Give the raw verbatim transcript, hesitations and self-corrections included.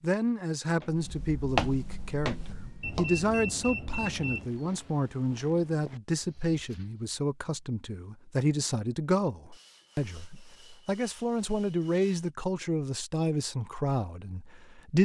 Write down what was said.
Then, as happens to people of weak character, he desired so passionately once more to enjoy that dissipation he was so accustomed to that he decided to go. I guess Florence wanted to raise the culture of the Stuyvesant crowd and